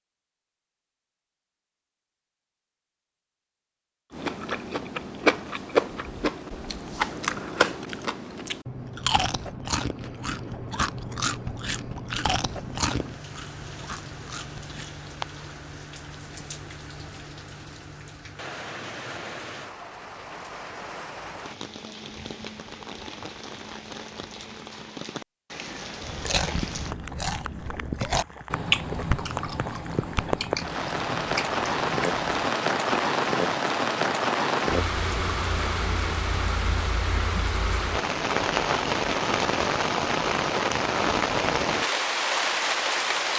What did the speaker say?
(no speech)